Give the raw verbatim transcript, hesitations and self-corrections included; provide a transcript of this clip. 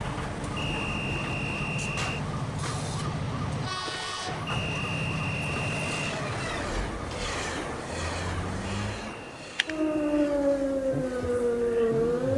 (no speech)